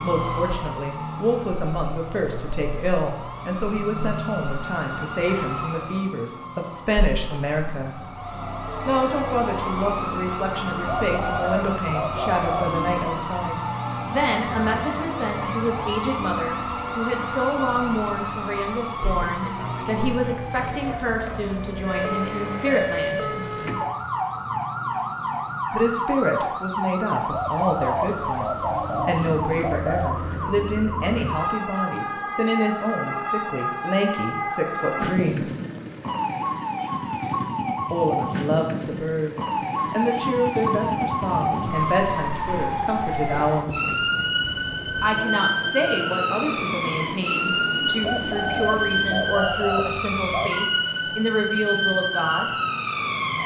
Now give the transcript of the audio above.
Most fortunately, Wolfe was among the first to take ill, and so he was sent home in time to save him from the fevers of Spanish America. "Now don't bother to look at the reflection of your face in the window pane, shattered by the night outside." Then a message was sent to his aged mother, who had so long mourned for her youngest born, that he was expecting her soon to join him in the spirit land. But his spirit was made up of all their good friends, and no braver ever lived in any healthy body than in his own sickly, lanky 6'3". Olaf loved the birds, and the cheer of their vesper song and bedtime twitter comforted Allan. "I cannot say what other people may attain to through pure reason or through a simple faith in the revealed will of God.